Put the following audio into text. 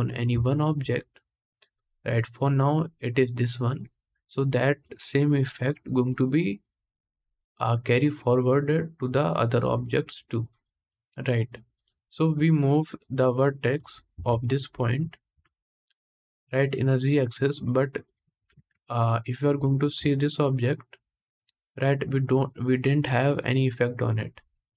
on any one object, right? For now it is this one, so that same effect going to be carry forwarded to the other objects too, right? So we move the vertex of this point, right, in a z-axis, but if you are going to see this object, right, we didn't have any effect on it,